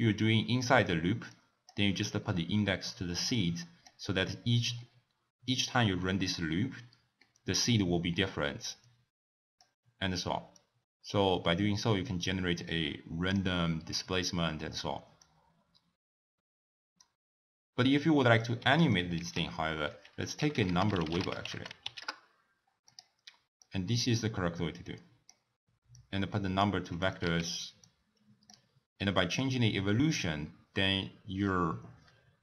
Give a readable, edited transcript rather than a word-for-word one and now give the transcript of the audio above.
you're doing inside the loop, then you just put the index to the seed, so that each time you run this loop, the seed will be different, and so on. So by doing so, you can generate a random displacement and so on. But if you would like to animate this thing, however, let's take a number wiggle actually. And this is the correct way to do. And put the number to vectors. And by changing the evolution, then your